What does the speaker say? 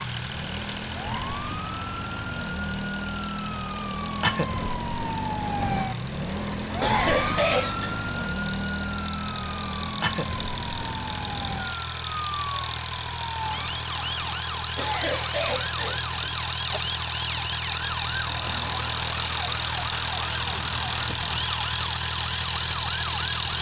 (no speech)